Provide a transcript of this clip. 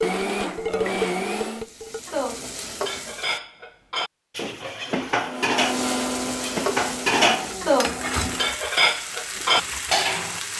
(no speech)